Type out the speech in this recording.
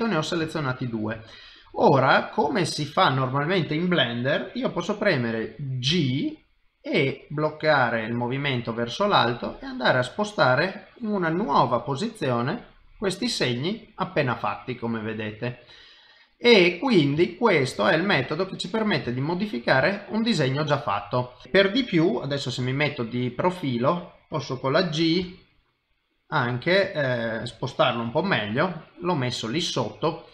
ne ho selezionati 2. Ora, come si fa normalmente in Blender, io posso premere G e bloccare il movimento verso l'alto e andare a spostare in una nuova posizione questi segni appena fatti, come vedete. E quindi questo è il metodo che ci permette di modificare un disegno già fatto. Per di più, adesso se mi metto di profilo, posso con la G anche spostarlo un po' meglio, l'ho messo lì sotto